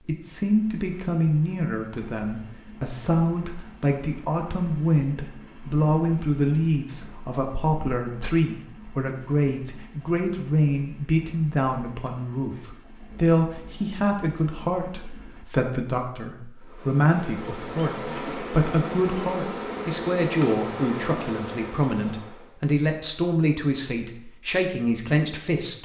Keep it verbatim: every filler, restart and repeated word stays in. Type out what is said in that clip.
It seemed to be coming nearer to them, a sound like the autumn wind blowing through the leaves of a poplar tree, or a great, great rain beating down upon a roof. Still, he had a good heart, said the doctor. Romantic, of course, but a good heart. His square jaw grew truculently prominent, and he leapt stormily to his feet, shaking his clenched fist